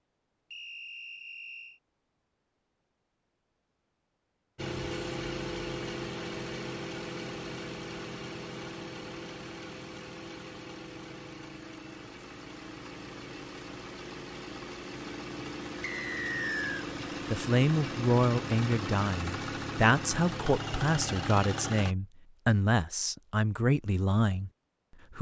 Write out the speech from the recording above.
The flame of royal anger dying, that's how court plaster got its name, unless I'm greatly lying.